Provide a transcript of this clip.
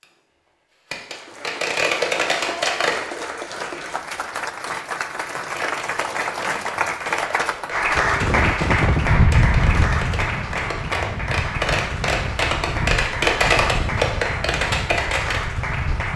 (no speech)